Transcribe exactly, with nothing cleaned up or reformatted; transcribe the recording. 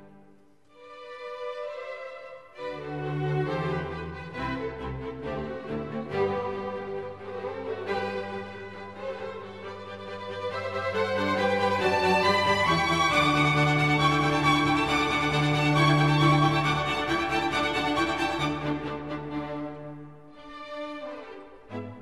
(no speech)